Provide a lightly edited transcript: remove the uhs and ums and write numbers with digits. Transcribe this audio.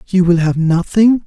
You will have nothing